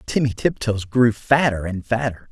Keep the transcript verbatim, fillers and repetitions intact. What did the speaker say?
Timmy Tiptoes grew fatter and fatter.